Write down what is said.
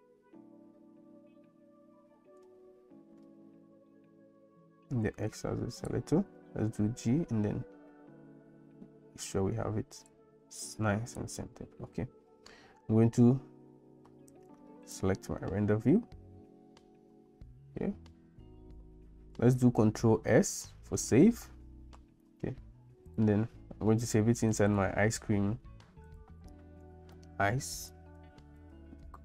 the X as a selector. Let's do G and then make sure we have it nice and centered. Okay, I'm going to select my render view. Okay, let's do Control S for save. Okay, and then I'm going to save it inside my ice cream